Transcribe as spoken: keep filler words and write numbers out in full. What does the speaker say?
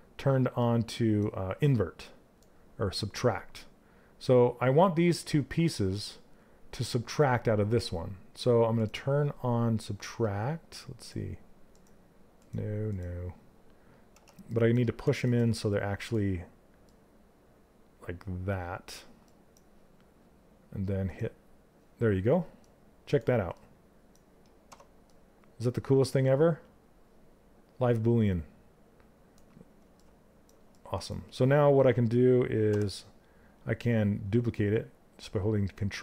turned on to uh, invert or subtract. So I want these two pieces to subtract out of this one. So I'm going to turn on subtract. Let's see. No, no. But I need to push them in so they're actually like that. And then hit. There you go. Check that out. Is that the coolest thing ever? Live Boolean. Awesome. So now what I can do is I can duplicate it just by holding control.